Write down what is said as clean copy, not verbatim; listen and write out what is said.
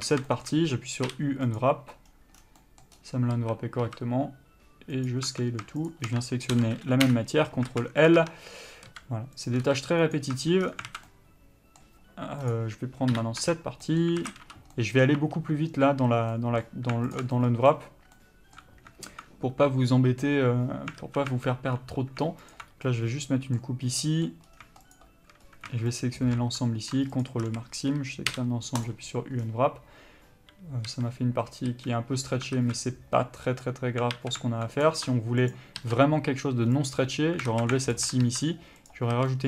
cette partie, j'appuie sur U Unwrap, ça me l'a unwrappé correctement, et je scale tout, et je viens sélectionner la même matière, CTRL L, voilà, c'est des tâches très répétitives. Je vais prendre maintenant cette partie, et je vais aller beaucoup plus vite là dans l'unwrap, pour pas vous embêter, pour pas vous faire perdre trop de temps. Donc là je vais juste mettre une coupe ici, et je vais sélectionner l'ensemble ici, CTRL Mark Sim, je sélectionne l'ensemble, j'appuie sur U Unwrap. Ça m'a fait une partie qui est un peu stretchée, mais c'est pas très grave pour ce qu'on a à faire. Si on voulait vraiment quelque chose de non stretché, j'aurais enlevé cette sim ici, j'aurais rajouté